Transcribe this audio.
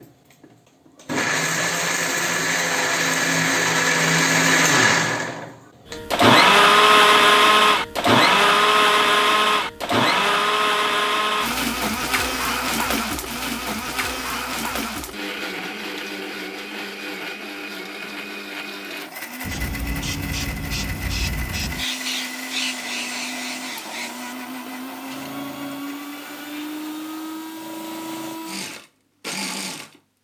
(no speech)